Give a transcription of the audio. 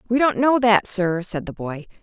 "We don't know that, sir," said the boy.